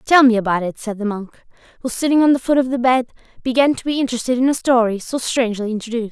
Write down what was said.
"Tell me about it," said the monk, who, sitting on the foot of the bed, began to be interested in a story so strangely introduced.